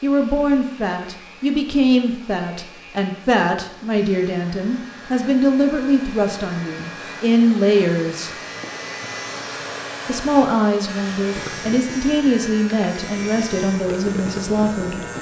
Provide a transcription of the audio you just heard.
You were born fat, you became fat, and fat, my dear Danton, has been deliberately thrust on you, in layers." The small eyes wandered, and instantaneously met and rested on those of Mrs. Lockwood.